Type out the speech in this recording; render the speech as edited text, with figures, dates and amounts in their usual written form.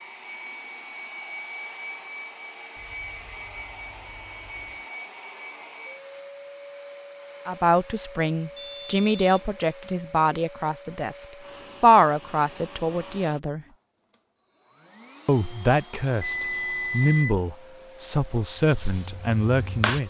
About to spring, Jimmie Dale projected his body across the desk, far across it toward the other. Oh, that cursed, nimble, supple serpent and lurking witch!